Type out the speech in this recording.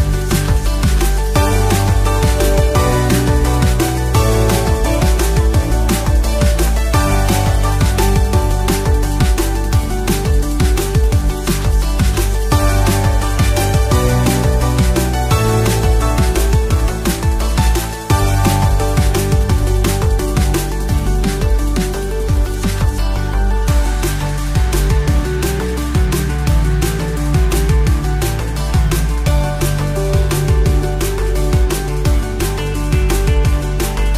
(no speech)